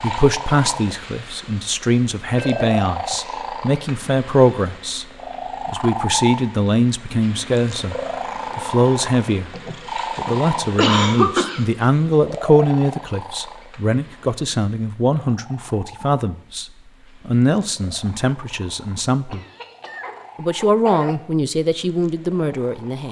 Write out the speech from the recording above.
We pushed past these cliffs into streams of heavy bay ice, making fair progress. As we proceeded, the lanes became scarcer, the flows heavier, but the latter remained loose. In the angle at the corner near the cliffs, Rennick got a sounding of 140 fathoms, and Nelson some temperatures and sample. But you are wrong when you say that she wounded the murderer in the hand.